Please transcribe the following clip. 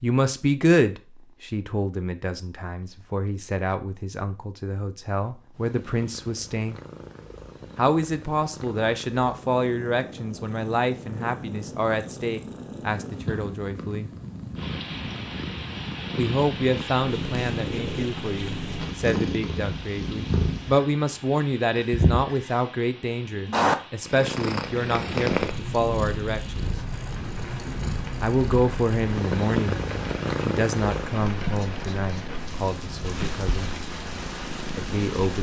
"You must be good," she told him a dozen times before he set out with his uncle to the hotel where the Prince was staying. "How is it possible that I should not follow your directions when my life and happiness are at stake?" asked the turtle joyfully. "We hope we have found a plan that may do for you," said the big duck gravely, "but we must warn you that it is not without great danger, especially if you are not careful to follow our directions." "I will go for him in the morning if he does not come home tonight," called the soldier cousin. But the